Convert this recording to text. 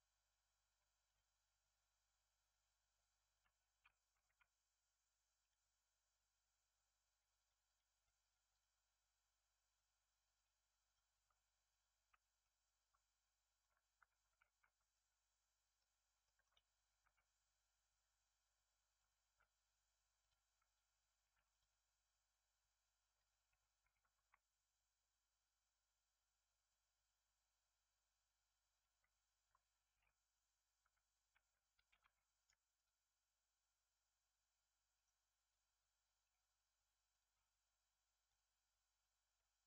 (no speech)